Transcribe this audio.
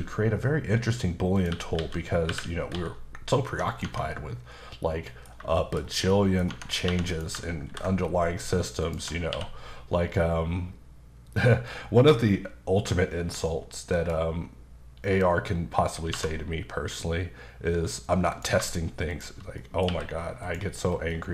create a very interesting Boolean tool because, you know, we were so preoccupied with like a bajillion changes in underlying systems, you know, like one of the ultimate insults that AR can possibly say to me personally is I'm not testing things. Like, oh my God, I get so angry